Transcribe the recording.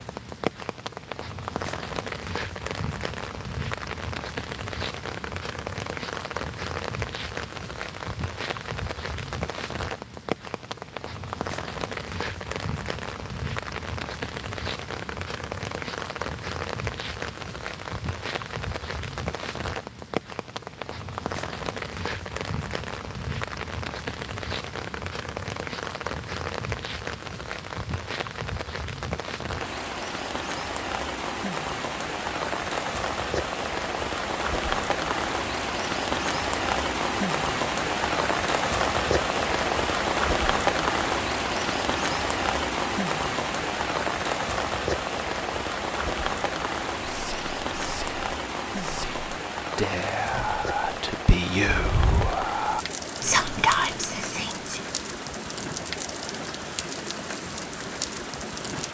Dare to be you. Sometimes the things